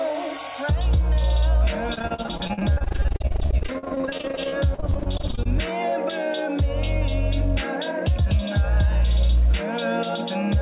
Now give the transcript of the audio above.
(no speech)